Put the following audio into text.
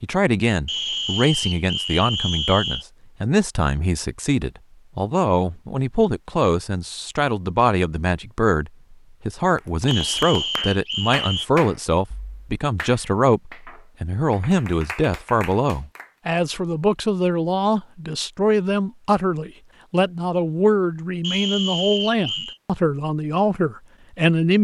He tried again, racing against the oncoming darkness, and this time he succeeded. Although, when he pulled it close and straddled the body of the magic bird, his heart was in his throat that it might unfurl itself, become just a rope, and hurl him to his death far below. As for the books of their law, destroy them utterly. Let not a word remain in the whole land, uttered on the altar, and an image